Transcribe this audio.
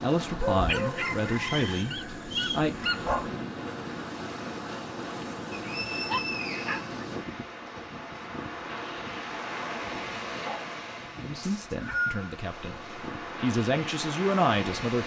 Alice replied, rather shyly, Ever since then, returned the captain. He's as anxious as you and I to smother